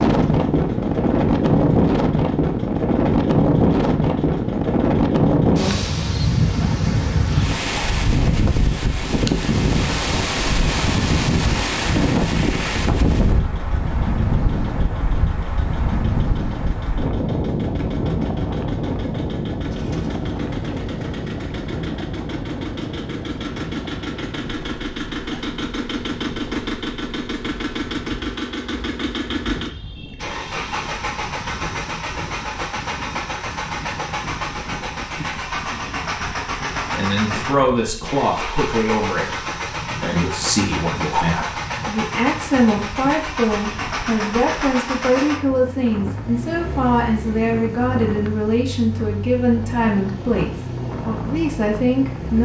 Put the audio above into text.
And then throw this cloth quickly over it, and you'll see what will happen. The axim of Fightful has reference to particular things, insofar as they are regarded in relation to a given time and place. Of these, I think,